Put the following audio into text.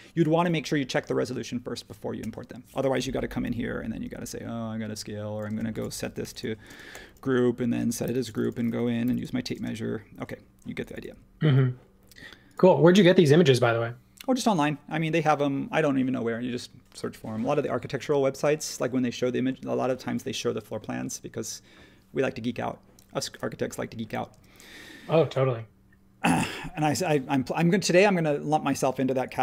You'd want to make sure you check the resolution first before you import them. Otherwise, you got to come in here and then you got to say, oh, I got to scale, or I'm going to go set this to group and then set it as group and go in and use my tape measure. Okay, you get the idea. Mm-hmm. Cool. Where'd you get these images, by the way? Oh, just online. I mean, they have them. I don't even know where. You just search for them. A lot of the architectural websites, like when they show the image, a lot of times they show the floor plans because we like to geek out. Us architects like to geek out. Oh, totally. And today I'm going to lump myself into that category.